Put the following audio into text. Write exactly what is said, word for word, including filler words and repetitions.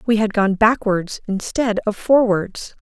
we had gone backwards instead of forwards.